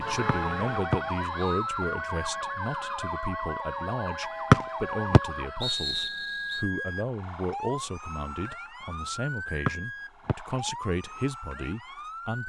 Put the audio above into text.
It should be remembered that these words were addressed not to the people at large, but only to the apostles, who alone were also commanded, on the same occasion, to consecrate his body and